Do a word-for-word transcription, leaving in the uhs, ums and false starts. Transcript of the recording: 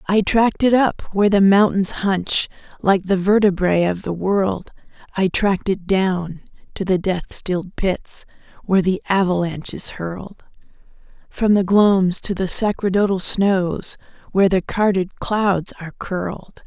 I tracked it up where the mountains hunch like the vertebrae of the world. I tracked it down to the death-stilled pits where the avalanche is hurled. From the gloams to the sacerdotal snows where the carded clouds are curled.